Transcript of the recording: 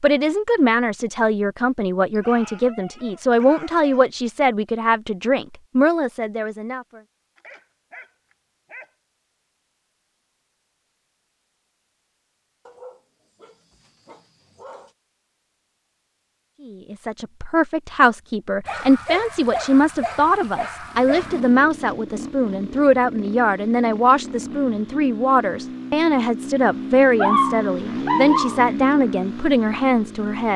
But it isn't good manners to tell your company what you're going to give them to eat, so I won't tell you what she said we could have to drink. Merla said there was enough for... She is such a perfect housekeeper, and fancy what she must have thought of us. I lifted the mouse out with a spoon and threw it out in the yard, and then I washed the spoon in 3 waters. Anna had stood up very unsteadily. Then she sat down again, putting her hands to her head.